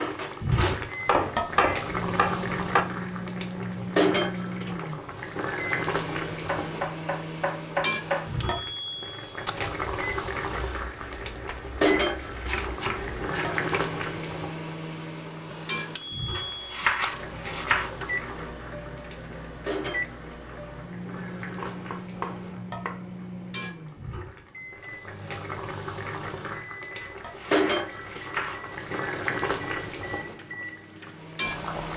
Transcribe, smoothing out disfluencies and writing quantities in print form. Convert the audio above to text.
(no speech)